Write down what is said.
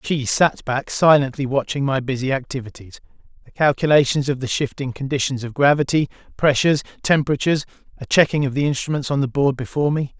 She sat back, silently watching my busy activities. The calculations of the shifting conditions of gravity, pressures, temperatures, a checking of the instruments on the board before me.